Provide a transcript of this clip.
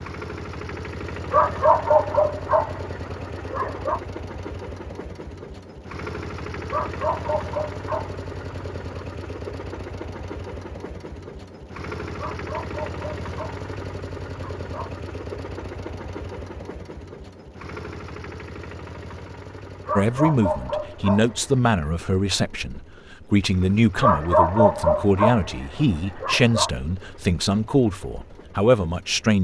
For every movement, he notes the manner of her reception, greeting the newcomer with a warmth and cordiality he, Shenstone, thinks uncalled for, however much strange